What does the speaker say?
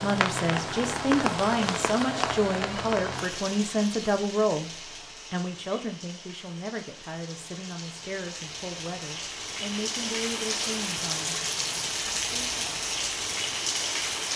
Mother says, just think of buying so much joy and color for 20 cents a double roll. And we children think we shall never get tired of sitting on the stairs in cold weather and making believe it's cleaning time.